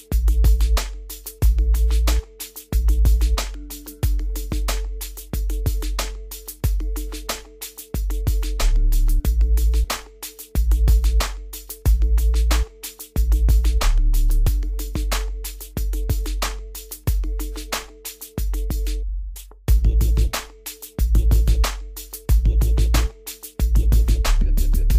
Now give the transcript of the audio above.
(no speech)